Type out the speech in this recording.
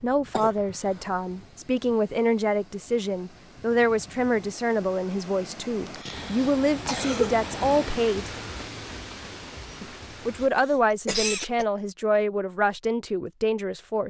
"No, father," said Tom, speaking with energetic decision, though there was tremor discernible in his voice too. "You will live to see the debts all paid," which would otherwise have been the channel his joy would have rushed into with dangerous force.